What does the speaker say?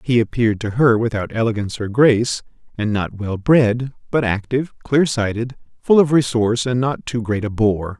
He appeared to her without elegance or grace, and not well-bred, but active, clear-sighted, full of resource, and not too great a bore.